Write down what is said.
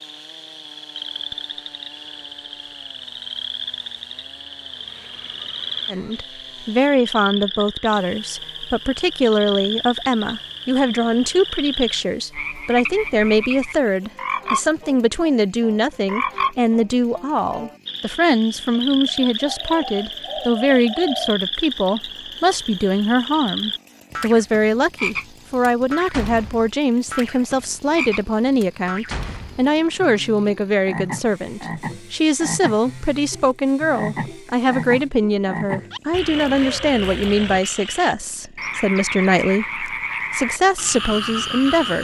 Very fond of both daughters, but particularly of Emma. You have drawn 2 pretty pictures, but I think there may be a third, something between the do-nothing and the do-all. The friends from whom she had just parted, though very good sort of people, must be doing her harm. It was very lucky, for I would not have had poor James think himself slighted upon any account, and I am sure she will make a very good servant. She is a civil, pretty-spoken girl. I have a great opinion of her. I do not understand what you mean by success, said Mr. Knightley. Success supposes endeavor.